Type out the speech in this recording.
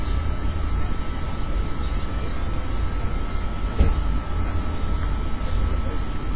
(no speech)